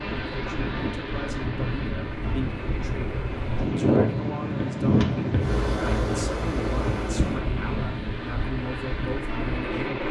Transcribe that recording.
occasionally enterprising buggy that being a tree. He's riding along in his dog, and the sun and the light swirling out at him, knocking him over both on and over.